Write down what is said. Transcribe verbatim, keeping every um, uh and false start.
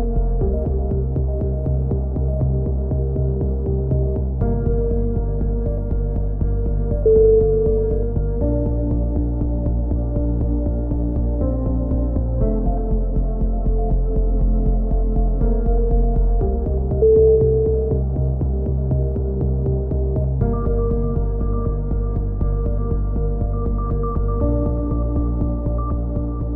(no speech)